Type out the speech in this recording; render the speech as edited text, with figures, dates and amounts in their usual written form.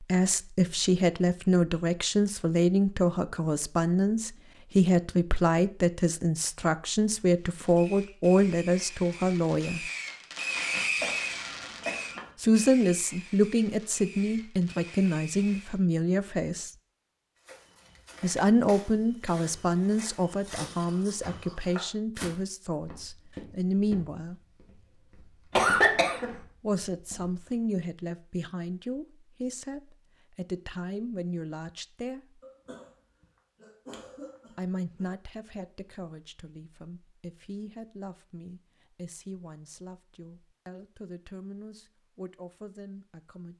Asked if she had left no directions relating to her correspondence, he had replied that his instructions were to forward all letters to her lawyer. Susan listened, looking at Sidney and recognizing the familiar face. His unopened correspondence offered a harmless occupation to his thoughts. In the meanwhile, "Was it something you had left behind you," he said, "at the time when you lodged there?" "I might not have had the courage to leave him if he had loved me as he once loved you." To the terminus would offer them accommodation.